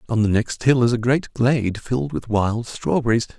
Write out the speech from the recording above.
On the next hill is a great glade filled with wild strawberries,